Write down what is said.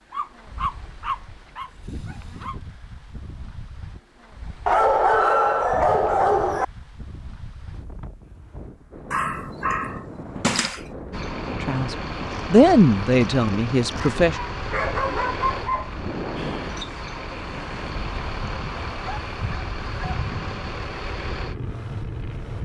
Then they tell me his profession.